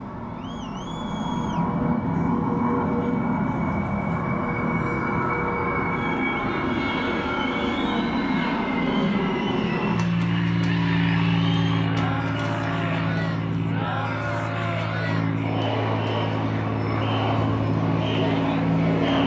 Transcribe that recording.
(no speech)